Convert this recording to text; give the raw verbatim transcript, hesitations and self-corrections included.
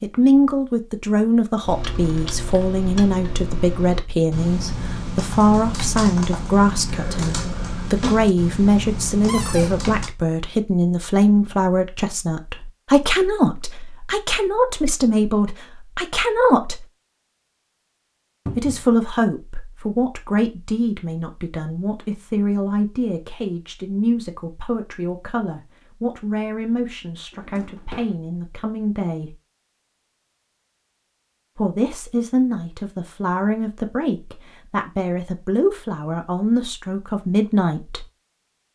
It mingled with the drone of the hot bees falling in and out of the big red peonies, the far-off sound of grass cutting, the grave, measured soliloquy of a blackbird hidden in the flame-flowered chestnut. "I cannot! I cannot, Mister Maybold! I cannot!" It is full of hope, for what great deed may not be done, what ethereal idea caged in music or poetry or colour, what rare emotion struck out of pain in the coming day. For this is the night of the flowering of the brake, that beareth a blue flower on the stroke of midnight.